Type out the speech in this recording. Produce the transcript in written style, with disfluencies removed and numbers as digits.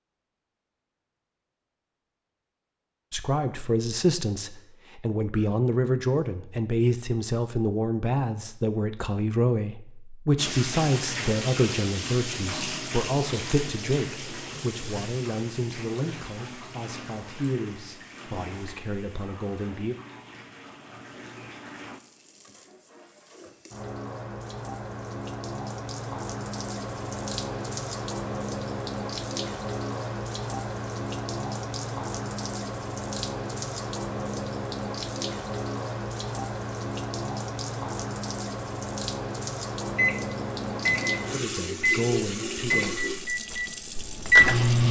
Prescribed for his assistance, and went beyond the river Jordan, and bathed himself in the warm baths that were at Kaliroe, which, besides their other general virtues, were also fit to drink, which water runs into the lake called Asphaltius. Body was carried upon a golden bier. Go away today.